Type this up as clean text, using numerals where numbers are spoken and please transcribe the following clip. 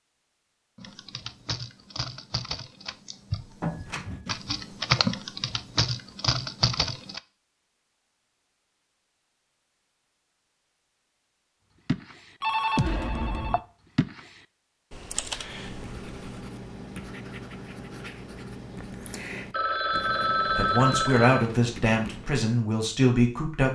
Once we're out of this damned prison, we'll still be cooped up